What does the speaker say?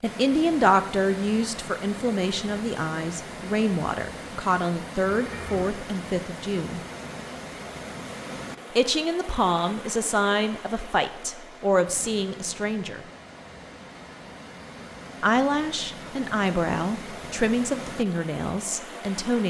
An Indian doctor used for inflammation of the eyes rainwater, caught on the 3rd, 4th, and 5th of June. Itching in the palm is a sign of a fight or of seeing a stranger. Eyelash and eyebrow, trimmings of the fingernails, and toenails